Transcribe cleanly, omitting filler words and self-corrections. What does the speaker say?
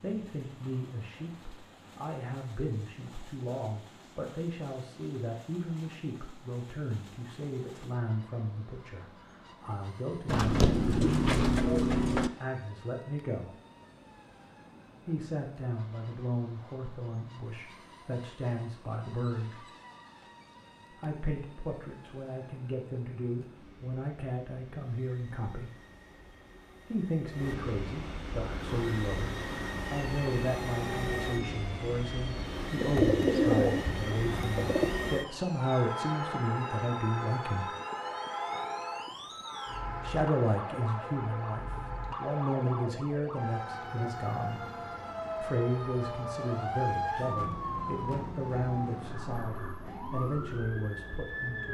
They think me a sheep. I have been sheep too long, but they shall see that even the sheep will turn to save its lamb from the butcher. I'll go to them. Agnes, let me go. He sat down by the blown hawthorn bush that stands by the burg. I paint portraits when I can get them to do. When I can't, I come here and copy. He thinks me crazy, but so low. I know that my conversation bores him. He always tries to get away from me, yet somehow it seems to me that I do like him. Shadow-like is human life. One moment is here, the next it is gone. Trade was considered very clever. It went the round of society, and eventually was put into